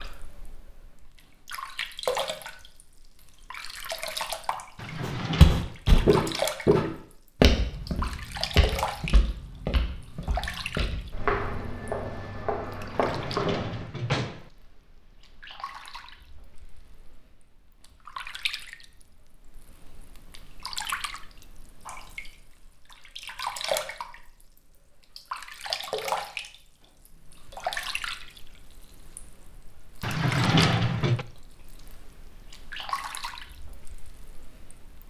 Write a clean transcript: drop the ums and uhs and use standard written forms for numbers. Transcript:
(no speech)